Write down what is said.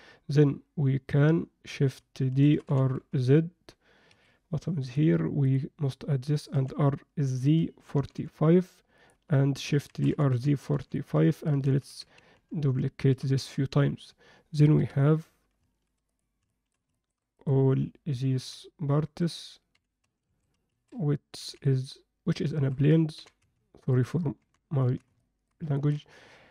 then we can shift D or Z. Bottom is here, we must add this, and R is Z45, and shift D or Z45, and let's duplicate this few times. Then we have all these parts which is an planes, sorry for my language,